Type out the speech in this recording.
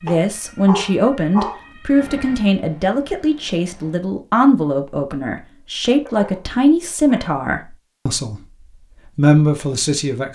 This, when she opened, proved to contain a delicately chased little envelope opener, shaped like a tiny scimitar. Council, member for the City of